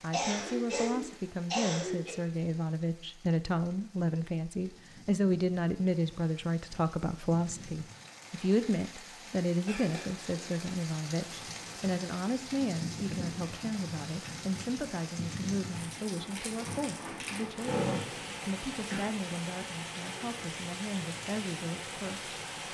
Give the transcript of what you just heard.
I can't see where philosophy comes in, said Sergei Ivanovich in a tone Levin fancied, as though he did not admit his brother's right to talk about philosophy. If you admit that it is a benefit, said Sergei Ivanovich, and as an honest man, you cannot help caring about it and sympathizing with the movement and so wishing to work for it. The children and the people stagnate in darkness and are helpless in the hands of every great curse.